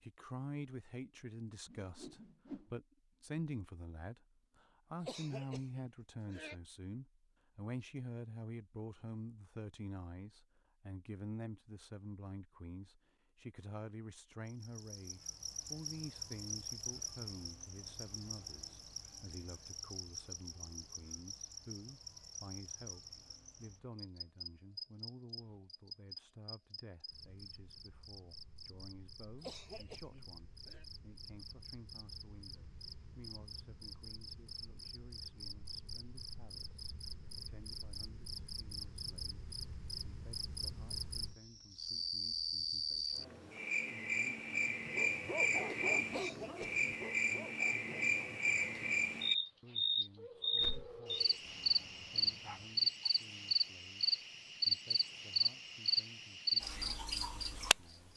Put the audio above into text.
He cried with hatred and disgust, but sending for the lad, asked him how he had returned so soon. And when she heard how he had brought home the 13 eyes and given them to the 7 blind queens, she could hardly restrain her rage. All these things he brought home to his 7 mothers, as he loved to call the 7 blind queens, who, by his help, lived on in their dungeon when all the world thought they had starved to death ages before. Drawing his bow, he shot one, and it came fluttering past the window. Meanwhile the 7 queens lived luxuriously in a splendid palace, attended by hundreds of female slaves, and fed with their heart's content on sweetmeats and confection.